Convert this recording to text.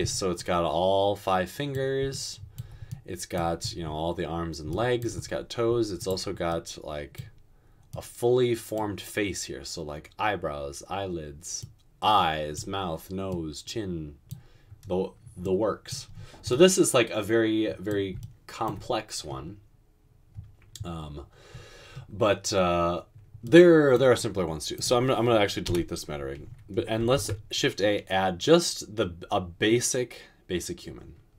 So it's got all 5 fingers. It's got, you know, all the arms and legs. It's got toes. It's also got like a fully formed face here. So like eyebrows, eyelids, eyes, mouth, nose, chin, the works. So this is like a very, very complex one. But there are simpler ones too. So I'm gonna actually delete this meta rig. And let's Shift A, add just a basic human.